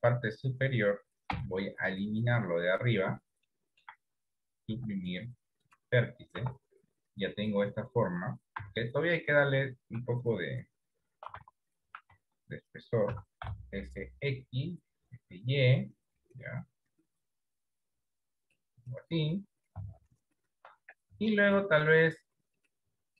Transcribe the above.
parte superior voy a eliminarlo de arriba, suprimir vértice, ya tengo esta forma, que todavía hay que darle un poco de espesor, este X, este Y, ya, así, y luego tal vez